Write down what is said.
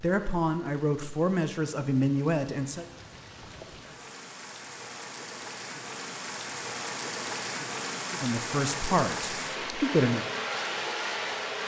Thereupon I wrote 4 measures of a minuet and set in the first part. Good enough.